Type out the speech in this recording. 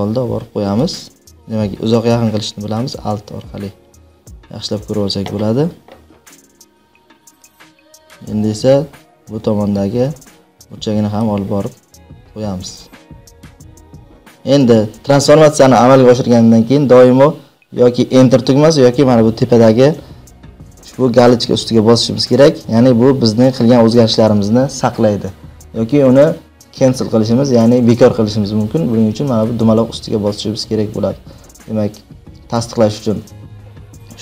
Holda borib qo'yamiz. Demak, uzoq yaqin qilishni bilamiz. Alt orqali yaxshilab ko'rib olsak bo'ladi. Endi esa bu tomondagi burchagini ham olib borib qo'yamiz. Endi transformatsiyani amalga oshirgandan keyin doimo yoki enter tugmasi yoki mana bu tepadagi ushbu galichka ustiga bosishimiz kerak. Ya'ni bu bizning qilgan o'zgarishlarimizni saqlaydi yoki uni cancel qilishimiz, ya'ni bekor qilishimiz mumkin. Buning uchun mana bu dumaloq ustiga bosishimiz kerak bo'ladi. Demak, tasdiqlash uchun